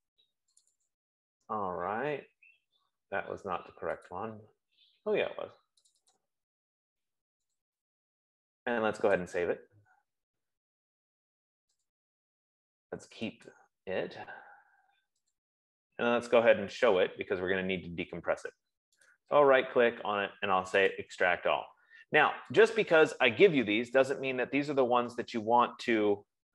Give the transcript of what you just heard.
All right. That was not the correct one. Oh yeah, it was. And let's go ahead and save it. Let's keep it. And then let's go ahead and show it because we're going to need to decompress it. So I'll right click on it and I'll say extract all. Now, just because I give you these doesn't mean that these are the ones that you want to